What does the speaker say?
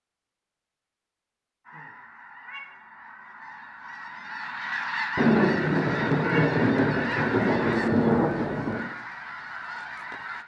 (no speech)